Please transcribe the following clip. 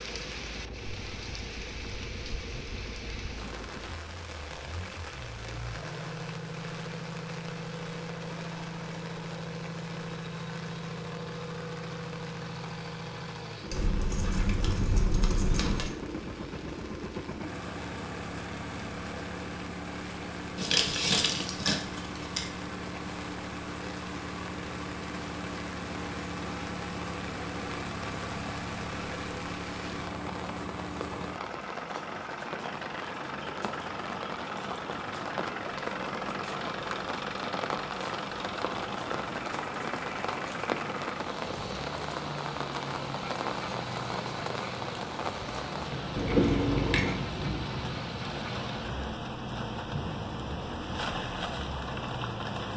(no speech)